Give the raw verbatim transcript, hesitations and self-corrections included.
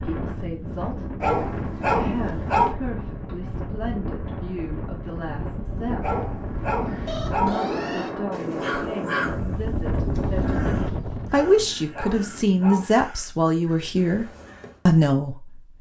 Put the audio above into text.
People say exultantly, I had a perfectly splendid view of the last cell. The mother said Dolly was paying her a visit that evening. I wish you could have seen the Zepps while you were here. Uh, no.